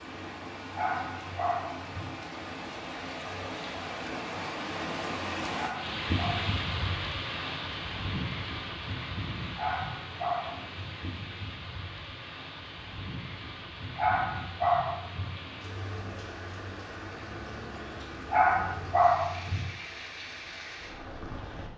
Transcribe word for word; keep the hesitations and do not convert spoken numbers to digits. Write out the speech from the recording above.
(no speech)